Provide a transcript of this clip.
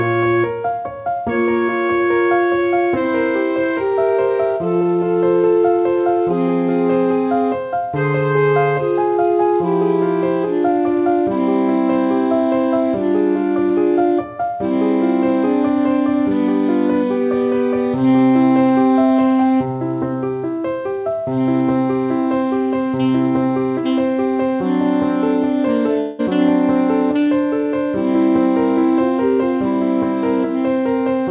(no speech)